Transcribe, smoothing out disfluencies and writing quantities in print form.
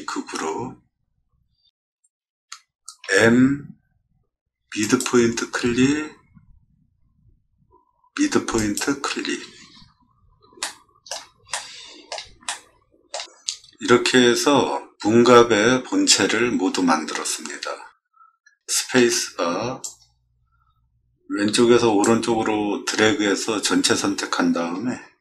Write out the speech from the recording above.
극으로 M 미드포인트 클릭, 미드포인트 클릭. 이렇게 해서 문갑의 본체를 모두 만들었습니다. 스페이스바 왼쪽에서 오른쪽으로 드래그해서 전체 선택한 다음에